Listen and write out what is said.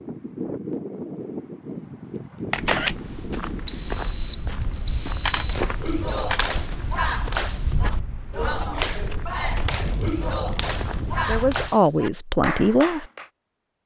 There was always plenty left.